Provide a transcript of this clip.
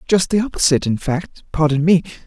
Just the opposite, in fact. Pardon me.